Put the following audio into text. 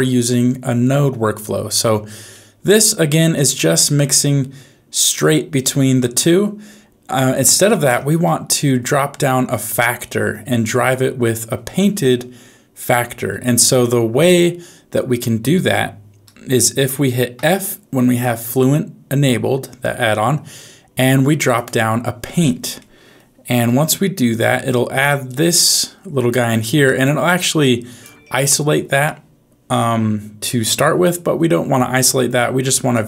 using a node workflow. So this again is just mixing straight between the two. Instead of that, we want to drop down a factor and drive it with a painted factor. And so the way that we can do that is if we hit F when we have Fluent enabled, that add-on, and we drop down a paint. And once we do that, it'll add this little guy in here, and it'll actually isolate that to start with, but we don't want to isolate that. We just want to